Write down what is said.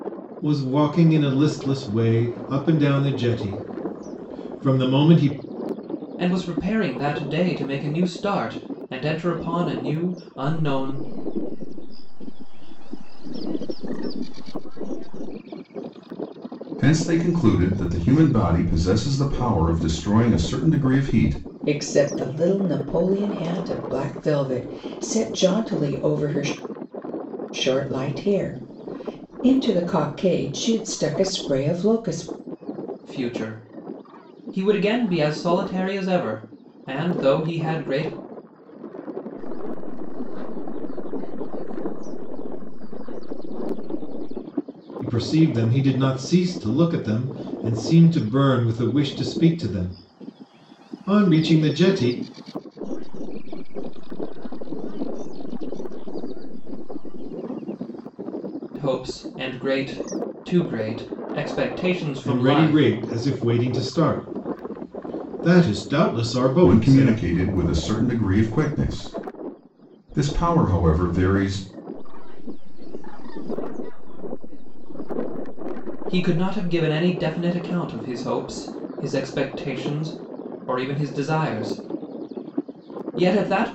was walking in a listless way up and down the jetty. From the moment he and was preparing that day to make a new start and enter upon a new, unknown Hence they concluded that the human body possesses the power of destroying a certain degree of heat. Except the little Napoleon hat of black velvet set jauntily over her short light hair. Into the cockade she had stuck a spray of locust. Future. He would again be as solitary as ever, and though he had great perceived them, he did not cease to look at them, and seemed to burn with a wish to speak to them. On reaching the jetty, hopes and too great, expectations from life, ready rigged as if waiting to start. That is doubtless our boat. One communicated with a certain degree of quickness. This power, however, varies. He could not have given any definite account of his hopes, his expectations, or even his desires. Yet at that